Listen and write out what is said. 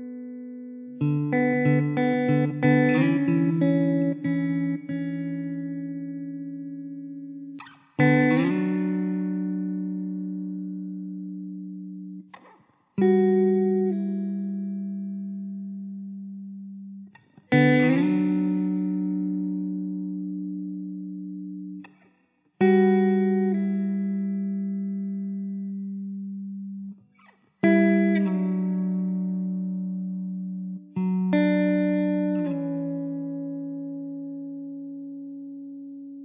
(no speech)